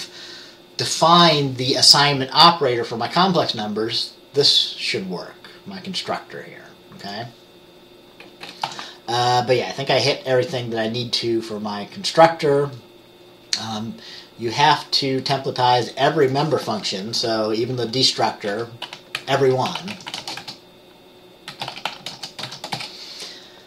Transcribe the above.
define the assignment operator for my complex numbers, this should work, my constructor here, okay? But yeah, I think I hit everything that I need to for my constructor. You have to templatize every member function, so even the destructor, every one.